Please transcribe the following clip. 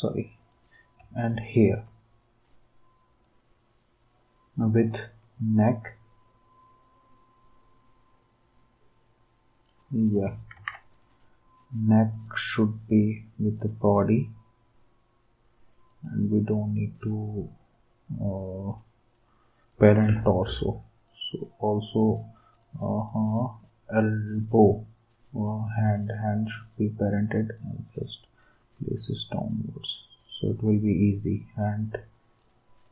sorry, and here with neck. Yeah, neck should be with the body, and we don't need to parent torso. So also elbow, hand should be parented, and just place it downwards so it will be easy. And